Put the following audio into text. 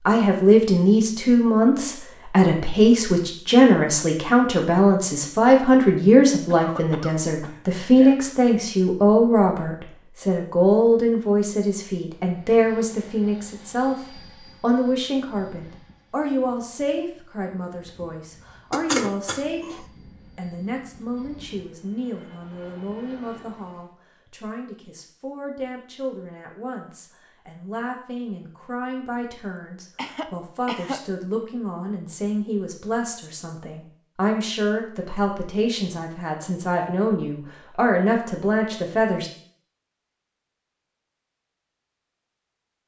I have lived in these 2 months at a pace which generously counterbalances 500 years of life in the desert. The phoenix thanks you, O Robert, said a golden voice at his feet, and there was the phoenix itself on the wishing carpet. Are you all safe? Cried Mother's voice. Are you all safe? And the next moment she was kneeling on the linoleum of the hall, trying to kiss 4 damp children at once, and laughing and crying by turns, while Father stood looking on and saying he was blessed or something. I'm sure the palpitations I've had since I've known you are enough to blanch the feathers